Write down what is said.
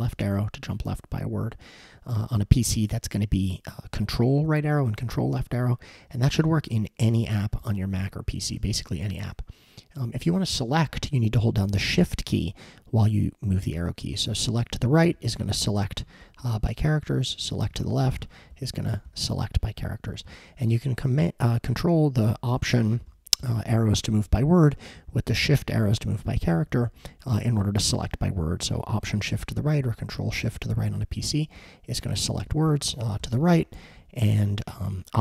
left arrow to jump left by a word. On a PC, that's going to be control right arrow and control left arrow, and that should work in any app on your Mac or PC, basically any app. If you want to select, you need to hold down the Shift key while you move the arrow key. So select to the right is going to select by characters. Select to the left is going to select by characters. And you can control the option arrows to move by word with the Shift arrows to move by character in order to select by word. So Option Shift to the right or Control Shift to the right on a PC is going to select words to the right, and